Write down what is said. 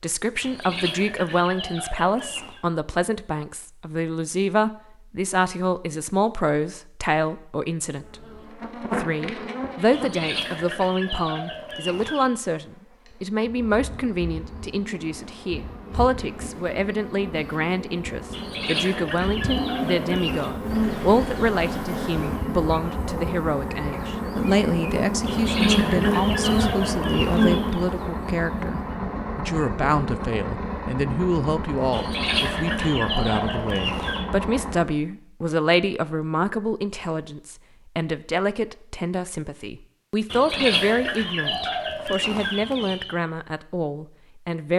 Description of the Duke of Wellington's palace on the pleasant banks of the Lusiva. This article is a small prose, tale, or incident. 3. Though the date of the following poem is a little uncertain, it may be most convenient to introduce it here. Politics were evidently their grand interest, the Duke of Wellington their demigod. All that related to him belonged to the heroic age. But lately, the executions have been almost exclusively of a political character. But you are bound to fail, and then who will help you all if we too are put out of the way? But Miss W. was a lady of remarkable intelligence and of delicate, tender sympathy. We thought her very ignorant, for she had never learnt grammar at all, and very